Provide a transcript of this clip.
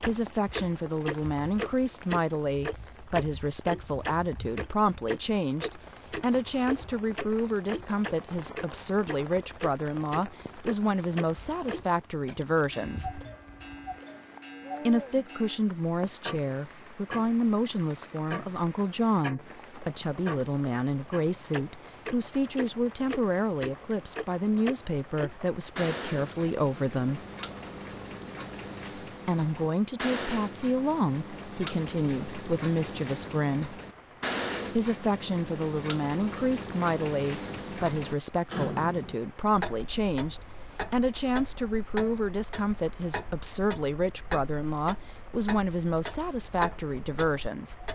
His affection for the little man increased mightily, but his respectful attitude promptly changed, and a chance to reprove or discomfit his absurdly rich brother-in-law was one of his most satisfactory diversions. In a thick-cushioned Morris chair reclined the motionless form of Uncle John, a chubby little man in a gray suit whose features were temporarily eclipsed by the newspaper that was spread carefully over them. "And I'm going to take Patsy along," he continued with a mischievous grin. His affection for the little man increased mightily, but his respectful attitude promptly changed, and a chance to reprove or discomfit his absurdly rich brother-in-law was one of his most satisfactory diversions.